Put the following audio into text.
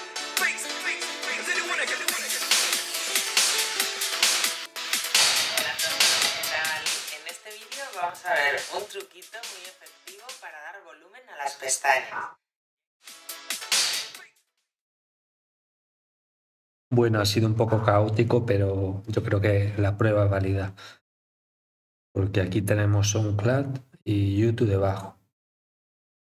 En este vídeo vamos a ver un truquito muy efectivo para dar volumen a las pestañas. Bueno, ha sido un poco caótico, pero yo creo que la prueba es válida. Porque aquí tenemos SoundCloud y YouTube debajo.